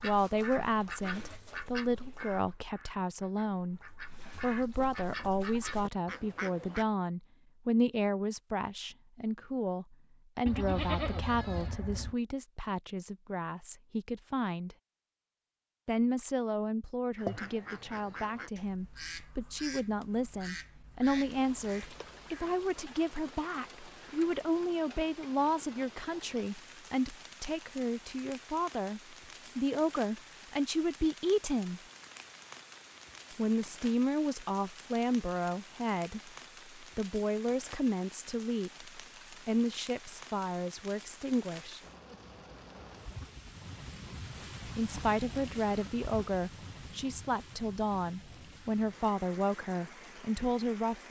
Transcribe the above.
While they were absent, the little girl kept house alone, for her brother always got up before the dawn, when the air was fresh and cool, and drove out the cattle to the sweetest patches of grass he could find. Then Masillo implored her to give the child back to him, but she would not listen, and only answered, "If I were to give her back, you would only obey the laws of your country, and take her to your father, the ogre, and she would be eaten." When the steamer was off Flamborough Head, the boilers commenced to leak, and the ship's fires were extinguished. In spite of her dread of the ogre, she slept till dawn, when her father woke her, and told her roughly